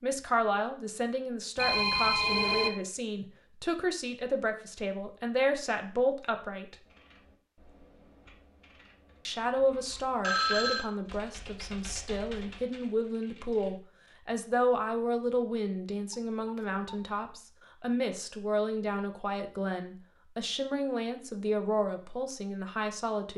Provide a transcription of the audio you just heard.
Miss Carlyle, descending in the startling costume the reader has seen, took her seat at the breakfast table, and there sat bolt upright. The shadow of a star floated upon the breast of some still and hidden woodland pool, as though I were a little wind dancing among the mountain tops, a mist whirling down a quiet glen, a shimmering lance of the aurora pulsing in the high solitude